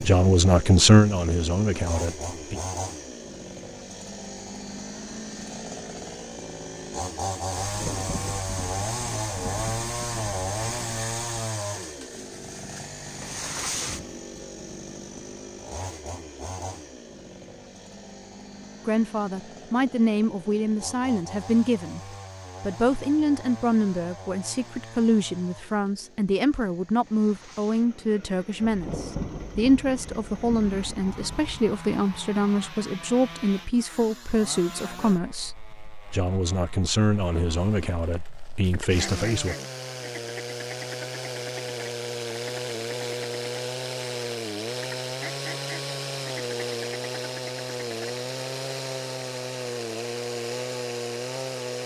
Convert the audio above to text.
John was not concerned on his own account. Grandfather, might the name of William the Silent have been given, but both England and Brandenburg were in secret collusion with France, and the Emperor would not move owing to the Turkish menace. The interest of the Hollanders and especially of the Amsterdammers was absorbed in the peaceful pursuits of commerce. John was not concerned on his own account at being face to face with.